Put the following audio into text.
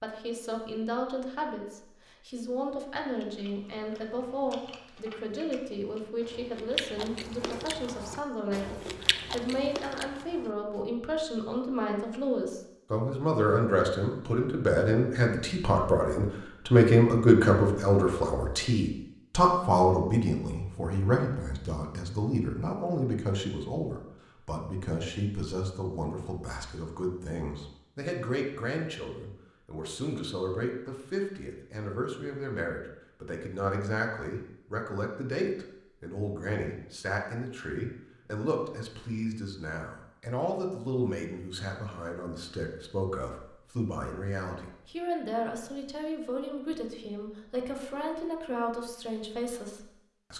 but his self-indulgent habits, his want of energy, and above all, the credulity with which he had listened to the professions of Sunderland, had made an unfavorable impression on the mind of Louis. So his mother undressed him, put him to bed, and had the teapot brought in to make him a good cup of elderflower tea. Tot followed obediently, for he recognized Dot as the leader, not only because she was older, but because she possessed a wonderful basket of good things. They had great-grandchildren, and were soon to celebrate the 50th anniversary of their marriage, but they could not exactly recollect the date. And old Granny sat in the tree and looked as pleased as now. And all that the little maiden who sat behind on the stick spoke of flew by in reality. Here and there a solitary volume greeted him, like a friend in a crowd of strange faces.